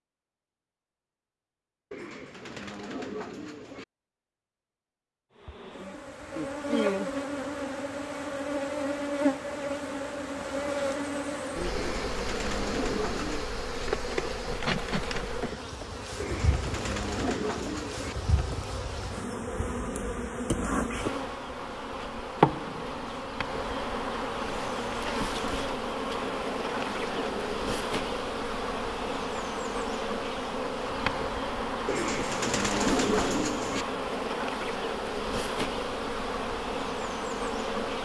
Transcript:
(no speech)